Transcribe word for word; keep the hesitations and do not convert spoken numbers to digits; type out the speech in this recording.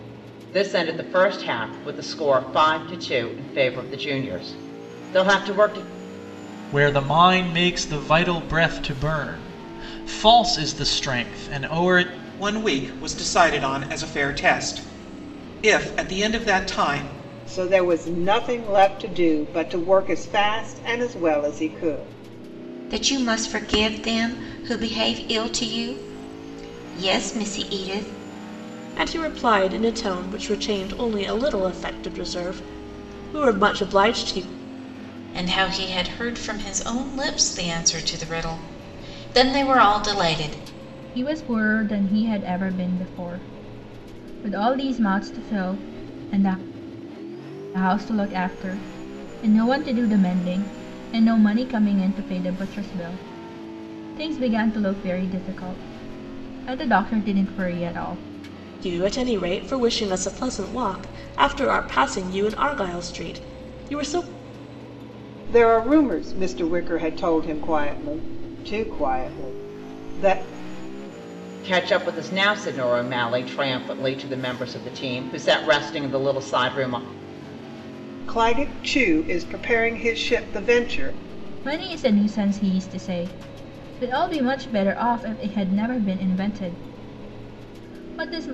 This ended the first half with a score of five to two in favor of the juniors. They'll have to work to... Where the mind makes the vital breath to burn, false is the strength, and o'er it... One week was decided on as a fair test. If, at the end of that time... So there was nothing left to do but to work as fast and as well as he could. That you must forgive them who behave ill to you? Yes, Missy Edith. And he replied in a tone which retained only a little affected reserve, "We were much obliged to you." And how he had heard from his own lips the answer to the riddle. Then they were all delighted. He was poorer than he had ever been before. With all these mouths to fill, and the house to look after, and no one to do the mending, and no money coming in to pay the butcher's bill, things began to look very difficult. But the doctor didn't worry at all. You, at any rate, for wishing us a pleasant walk after our passing you in Argyle Street. You were so... There are rumors, Mister Wicker had told him quietly, too quietly, that... Catch up with us now, said Nora O'Malley triumphantly to the members of the team, who sat resting in the little side room. Claggett Chew is preparing his ship, the Venture. Money is a nuisance, he used to say. We'd all be much better off if it had never been invented. What does